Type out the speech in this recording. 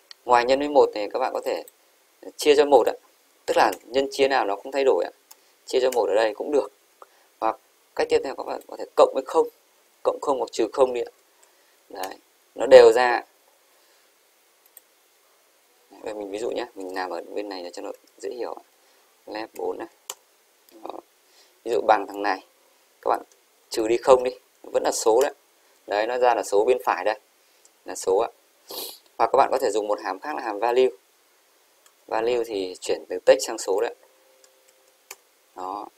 Ngoài nhân với 1 thì các bạn có thể chia cho 1 ạ. Tức là nhân chia nào nó không thay đổi ạ. Chia cho 1 ở đây cũng được. Hoặc cách tiếp theo các bạn có thể cộng với 0. Cộng 0 hoặc trừ 0 đi ạ. Đấy, nó đều ra. Đây, mình ví dụ nhé, mình làm ở bên này cho nó dễ hiểu. Left 4 này. Đó. Ví dụ bằng thằng này, các bạn trừ đi 0 đi, vẫn là số đấy. Đấy, nó ra là số bên phải đây. Là số ạ. Hoặc các bạn có thể dùng một hàm khác là hàm value. Value thì chuyển từ text sang số đấy. Đó,